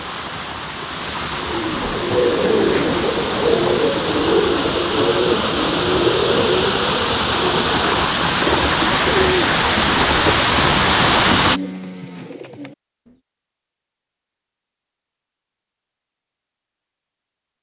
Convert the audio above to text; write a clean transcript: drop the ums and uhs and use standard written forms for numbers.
(no speech)